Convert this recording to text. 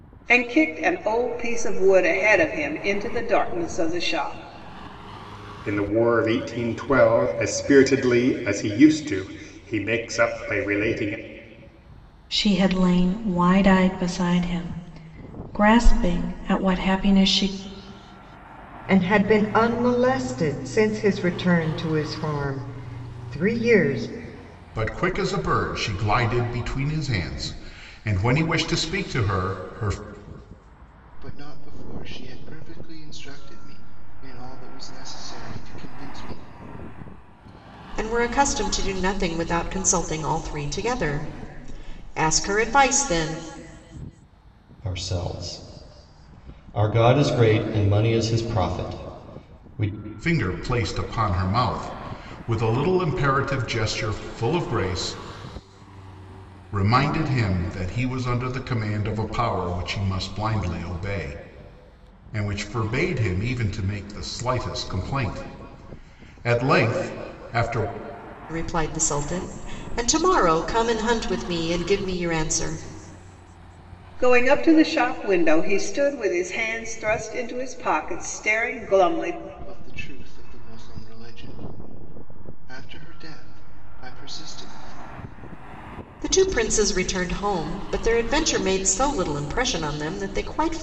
and kicked an old piece of wood ahead of him into the darkness of the shop. In the War of 1812, as spiritedly as he used to, he makes up by relating it. She had lain wide-eyed beside him, grasping at what happiness she and had been unmolested since his return to his farm. 3 years. But quick as a bird she glided between his hands, and when he wished to speak to her, But not before she had perfectly instructed me in all that was necessary to convince me. And were accustomed to do nothing without consulting all three together. Ask her advice, then. Ourselves. Our God is great, and money is his prophet. Finger placed upon her mouth, with a little imperative gesture full of grace, reminded him that he was under the command of a power which he must blindly obey, and which forbade him even to make the slightest complaint. At length, after, replied the Sultan, and tomorrow come and hunt with me and give me your answer. Going up to the shop window, he stood with his hands thrust into his pockets, staring glumly of the truth of the Muslim religion. After her death, I persisted. The two princes returned home, but their adventure made so little impression on them that they quite